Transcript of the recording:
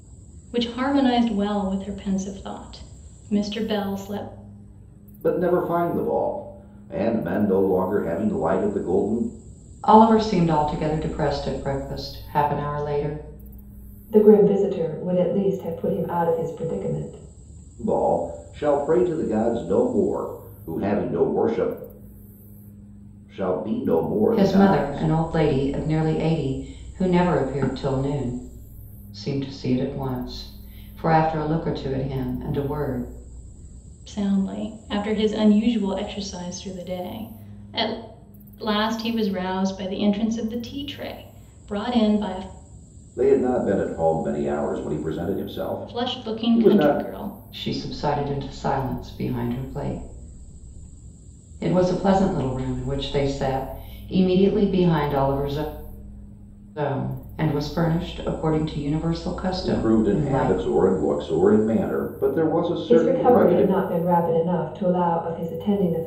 which harmonized well with her pensive thought. Mr. Bell slept, but never find the ball, and men no longer having the light of the golden. Oliver seemed altogether depressed at breakfast, half an hour later. The grim visitor would at least have put him out of his predicament. Ball shall pray to the gods no more, who having no worship shall be no more. His mother, an old lady of nearly 80, who never appeared till noon, seemed to see it at once, for after a look or two at him and a word, soundly, after his unusual exercise through the day, at last he was roused by the entrance of the tea tray, brought in by a... They had not been at home many hours when he presented himself. Flushed-looking country girl. She subsided into silence behind her plate. It was a pleasant little room in which they sat, immediately behind Oliver's own, and was furnished according to universal custom. Improved in habits or in looks or in manner, but there was a certain... His recovery had not been rapid enough to allow of his attending the